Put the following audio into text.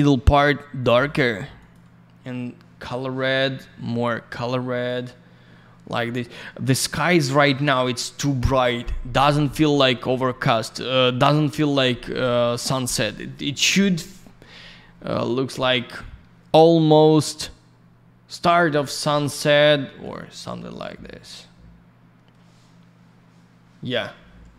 middle part darker and color red, more color red, like this. The skies right now, it's too bright, doesn't feel like overcast, doesn't feel like sunset. It should looks like almost start of sunset or something like this. Yeah.